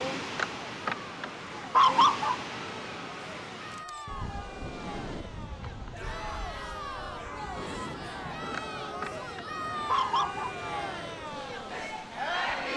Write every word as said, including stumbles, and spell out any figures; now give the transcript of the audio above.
(no speech)